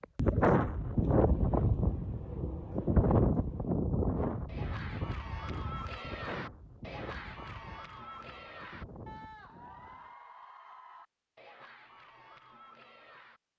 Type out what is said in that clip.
(no speech)